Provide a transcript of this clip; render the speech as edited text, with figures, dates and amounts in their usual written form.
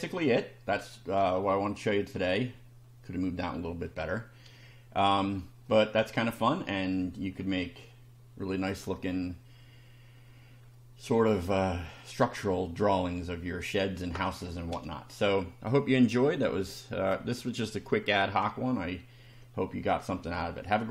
basically it. That's what I want to show you today. Could have moved down a little bit better. But that's kind of fun, and you could make really nice looking sort of structural drawings of your sheds and houses and whatnot. So I hope you enjoyed. This was just a quick ad hoc one. I hope you got something out of it. Have a